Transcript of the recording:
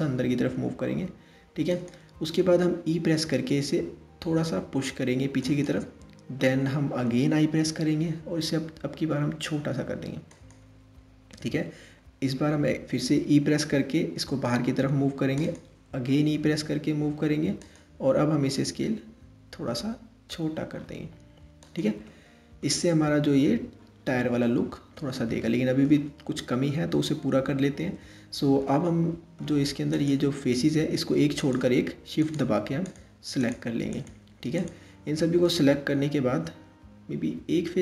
अंदर की तरफ मूव करेंगे, ठीक है। उसके बाद हम ई प्रेस करके इसे थोड़ा सा पुश करेंगे पीछे की तरफ, देन हम अगेन आई प्रेस करेंगे और इसे अब की बार हम छोटा सा कर देंगे, ठीक है। इस बार हम फिर से ई प्रेस करके इसको बाहर की तरफ मूव करेंगे, अगेन ई प्रेस करके मूव करेंगे और अब हम इसे स्केल थोड़ा सा छोटा कर देंगे, ठीक है। इससे हमारा जो ये टायर वाला लुक थोड़ा सा देगा, लेकिन अभी भी कुछ कमी है तो उसे पूरा कर लेते हैं। सो अब हम जो इसके अंदर ये जो फेसेस है इसको एक छोड़कर एक शिफ्ट दबा के हम सिलेक्ट कर लेंगे, ठीक है। इन सभी को सिलेक्ट करने के बाद मे बी एक फेस